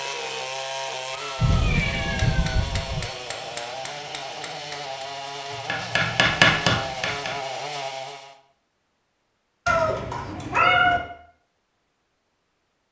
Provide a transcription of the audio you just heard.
(no speech)